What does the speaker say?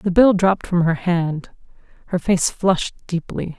The bill dropped from her hand. Her face flushed deeply.